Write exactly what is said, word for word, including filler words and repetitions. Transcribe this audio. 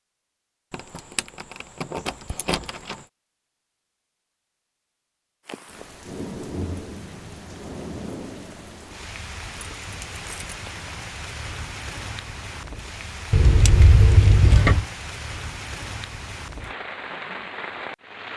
(no speech)